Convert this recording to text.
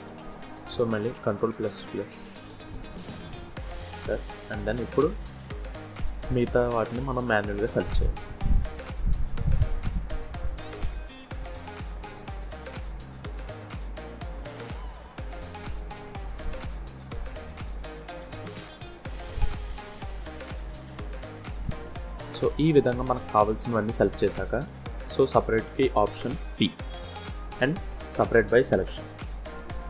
So మళ్ళీ control plus and then ఇప్పుడు మిగతా వాటిని మనం మాన్యువల్గా సెలెక్ట్ చేయాలి. సో ఈ విధంగా మనకు కావాల్సినవన్నీ సెలెక్ట్ చేశాక so సపరేట్కి option P and separate by selection.